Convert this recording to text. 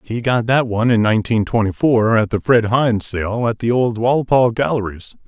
He got that one in 1924 at the Fred Hines sale at the old Walpole Galleries.